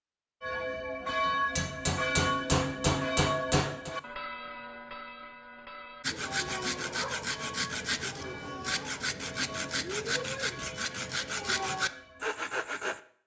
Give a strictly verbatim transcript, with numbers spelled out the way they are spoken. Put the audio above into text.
(no speech)